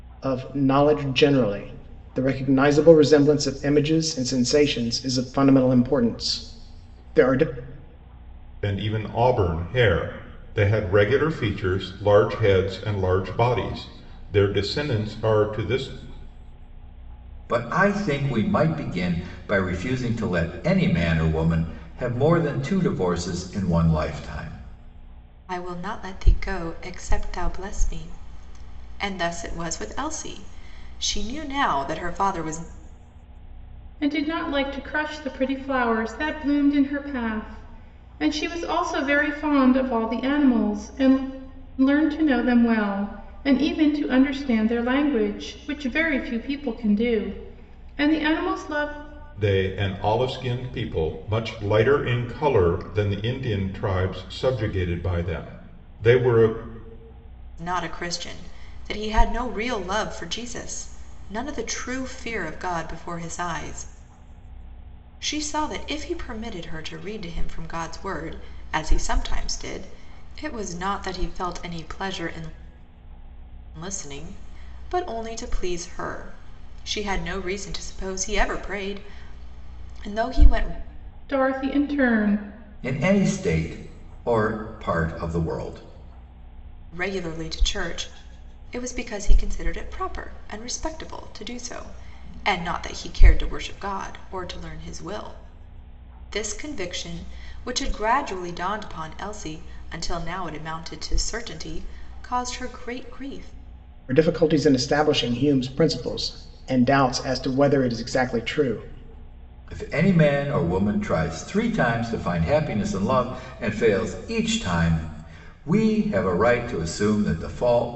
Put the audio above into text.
of knowledge generally, the recognizable resemblance of images and sensations is of fundamental importance. There are and even auburn hair. They had regular features, large heads, and large bodies. Their descendants are to this. But I think we might begin by refusing to let any man or woman have more than 2 divorces in one lifetime. I will not let thee go except thou bless me. And thus it was with Elsie. She knew now that her father was and did not like to crush the pretty flowers that bloomed in her path. And she was also very fond of all the animals, and learned to know them well, and even to understand their language, which very few people can do. And the animals loved they, an olive-skinned people, much lighter in color than the Indian tribes subjugated by them. They were not a Christian, that he had no real love for Jesus, none of the true fear of God before his eyes. She saw that if he permitted her to read to him from God's word, as he sometimes did, it was not that he felt any pleasure in listening, but only to please her. She had no reason to suppose he ever prayed, and though he went Dorothy in turn, in any state or part of the world, regularly to church, it was because he considered it proper and respectable to do so, and not that he cared to worship God or to learn his will. This conviction, which had gradually dawned upon Elsie until now it amounted to certainty, caused her great grief. Her difficulties in establishing Hume's principles, and doubts as to whether it is exactly true. If any man or woman tries 3 times to find happiness in love and fails each time, we have a right to assume that the fault